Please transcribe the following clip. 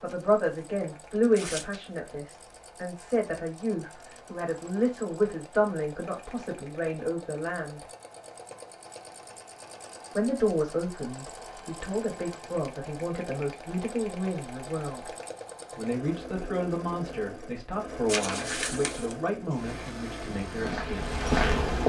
But the brothers again flew into a passion at this, and said that a youth who had as little wit as Dummling could not possibly reign over the land. When the door was opened, he told the big frog that he wanted the most beautiful ring in the world. When they reached the throne of the monster, they stopped for a while to wait for the right moment in which to make their escape.